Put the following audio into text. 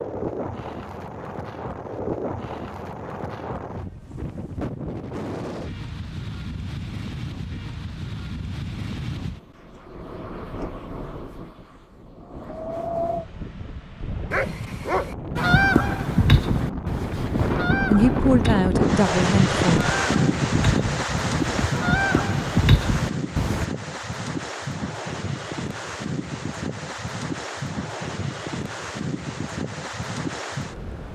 You pulled out a double handful.